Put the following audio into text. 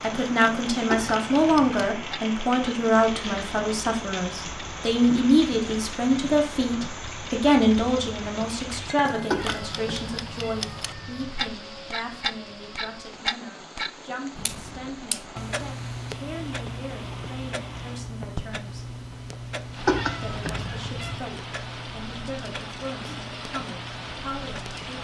I could now contain myself no longer, and pointed her out to my fellow sufferers. They immediately sprang to their feet, again indulging in the most extravagant demonstrations of joy, weeping, laughing in an erratic manner, jumping, stamping upon the deck, tearing their hair, praying and cursing by turns. Then there was the ship's boat, and we endeavored to throw himself, coming, howling,